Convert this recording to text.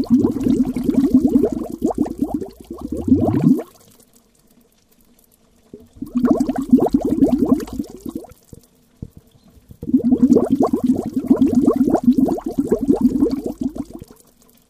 (no speech)